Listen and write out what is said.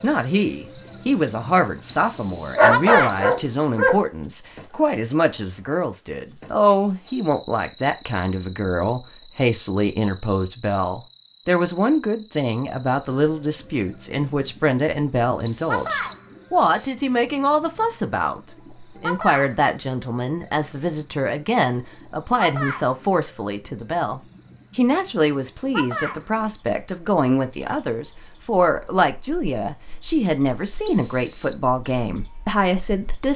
Not he. He was a Harvard sophomore and realized his own importance quite as much as the girls did. "Oh, he won't like that kind of a girl," hastily interposed Belle. There was one good thing about the little disputes in which Brenda and Belle indulged. "What is he making all the fuss about?" inquired that gentleman, as the visitor again applied himself forcefully to the bell. He naturally was pleased at the prospect of going with the others, for, like Julia, she had never seen a great football game. Hyacinth